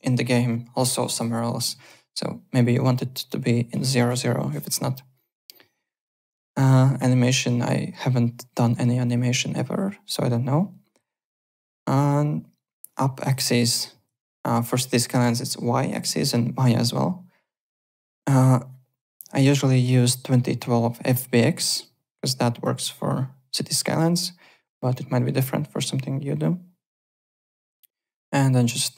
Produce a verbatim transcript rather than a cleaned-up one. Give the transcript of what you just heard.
in the game, also somewhere else. So maybe you want it to be in zero, zero if it's not. Uh, animation, I haven't done any animation ever, so I don't know. And up axis, uh, for Skylines it's Y axis and Y as well. Uh, I usually use twenty twelve F B X, because that works for City Skylines, but it might be different for something you do. And then just